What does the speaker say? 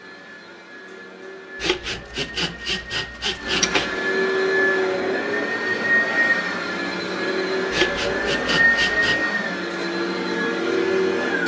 (no speech)